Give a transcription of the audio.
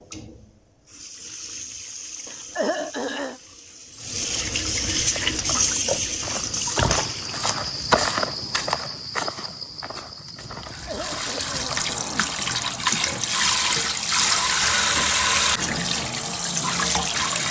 (no speech)